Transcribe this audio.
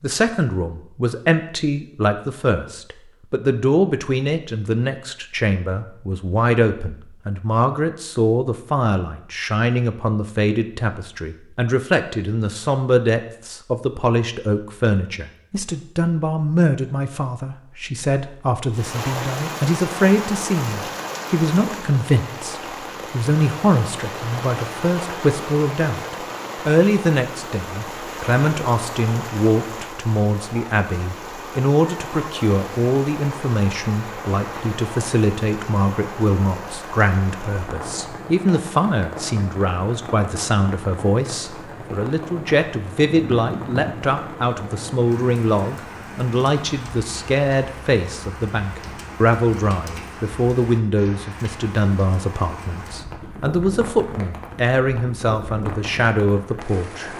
The second room was empty like the first, but the door between it and the next chamber was wide open, and Margaret saw the firelight shining upon the faded tapestry and reflected in the sombre depths of the polished oak furniture. "Mr. Dunbar murdered my father," she said, after this had been done, "and he's afraid to see me." He was not convinced. He was only horror-stricken by the first whisper of doubt. Early the next day, Clement Austin walked to Maudsley Abbey in order to procure all the information likely to facilitate Margaret Wilmot's grand purpose. Even the fire seemed roused by the sound of her voice, for a little jet of vivid light leapt up out of the smouldering log and lighted the scared face of the banker, gravel drive before the windows of Mr. Dunbar's apartments, and there was a footman airing himself under the shadow of the porch